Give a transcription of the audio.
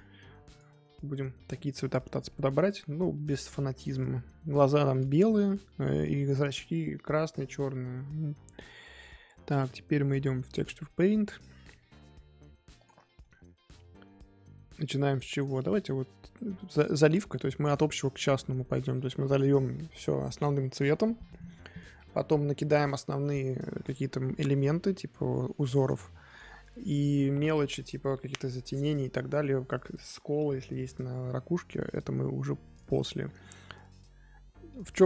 Будем такие цвета пытаться подобрать, ну, без фанатизма. Глаза там белые, и зрачки красные, черные. Так, теперь мы идем в Texture Paint. Начинаем с чего? Давайте вот заливка, то есть мы от общего к частному пойдем. То есть мы зальем все основным цветом, потом накидаем основные какие-то элементы, типа узоров, и мелочи, типа каких-то затенений и так далее, как сколы, если есть на ракушке, это мы уже после. В чем